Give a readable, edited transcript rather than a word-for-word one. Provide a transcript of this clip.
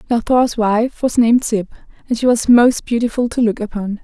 Now Thor's wife was named Sib, and she was most beautiful to look upon.